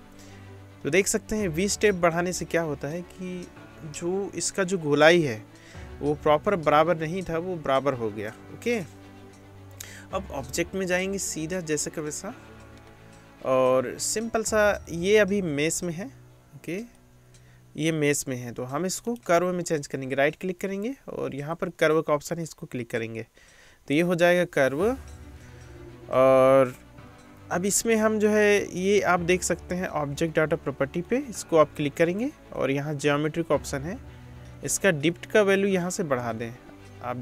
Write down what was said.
तो देख सकते हैं V स्टेप बढ़ाने से क्या होता है कि जो इसका जो गोलाई है वो प्रॉपर बराबर नहीं था, वो बराबर हो गया। ओके, अब ऑब्जेक्ट में जाएंगे सीधा जैसे का वैसा, और सिंपल सा ये अभी मेस में है। ओके, ये मेस में है तो हम इसको कर्व में चेंज करेंगे। राइट क्लिक करेंगे और यहाँ पर कर्व का ऑप्शन है, इसको क्लिक करेंगे तो ये हो जाएगा कर्व। और अब इसमें हम जो है ये आप देख सकते हैं ऑब्जेक्ट डाटा प्रॉपर्टी पे, इसको आप क्लिक करेंगे और यहाँ ज्योमेट्री का ऑप्शन है, इसका डिप्थ का वैल्यू यहाँ से बढ़ा दें।